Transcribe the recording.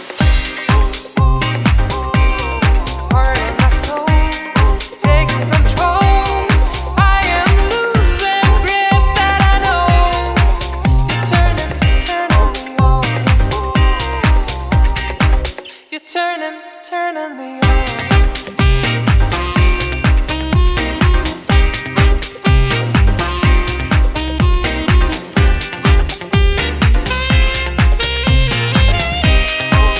Turning me on.